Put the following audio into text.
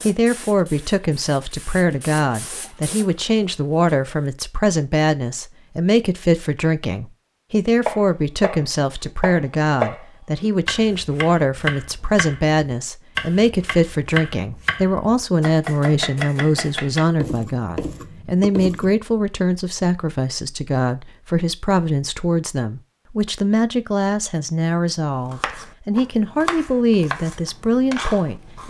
He therefore betook himself to prayer to God, that he would change the water from its present badness, and make it fit for drinking. He therefore betook himself to prayer to God, that he would change the water from its present badness, and make it fit for drinking. They were also in admiration how Moses was honored by God, and they made grateful returns of sacrifices to God for his providence towards them, which the magic glass has now resolved. And he can hardly believe that this brilliant point